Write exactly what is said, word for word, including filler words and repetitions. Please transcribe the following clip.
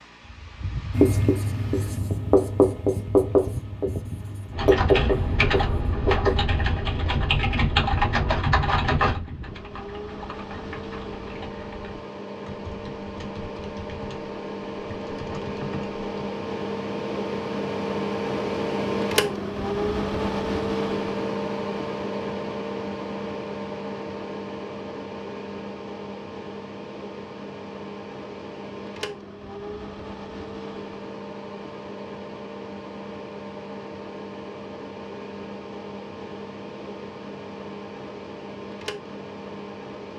(no speech)